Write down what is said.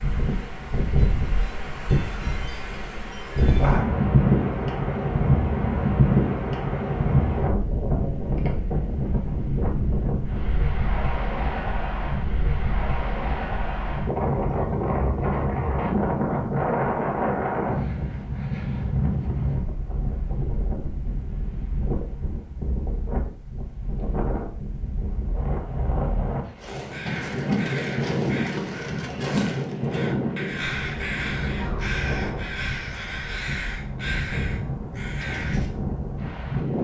(no speech)